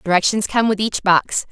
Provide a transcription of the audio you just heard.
Directions come with each box.